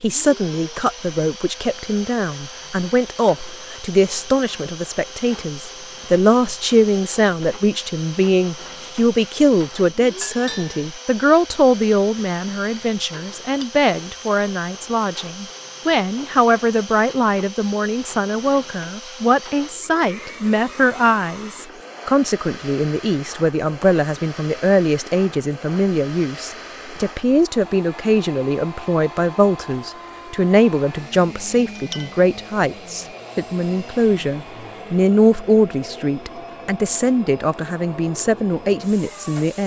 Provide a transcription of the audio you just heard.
He suddenly cut the rope which kept him down, and went off, to the astonishment of the spectators, the last cheering sound that reached him being, "He will be killed to a dead certainty." The girl told the old man her adventures, and begged for a night's lodging. When, however, the bright light of the morning sun awoke her, what a sight met her eyes! Consequently, in the East, where the umbrella has been from the earliest ages in familiar use, it appears to have been occasionally employed by vaulters to enable them to jump safely from great heights. From an enclosure near North Audley Street, and descended after having been 7 or 8 minutes in the air.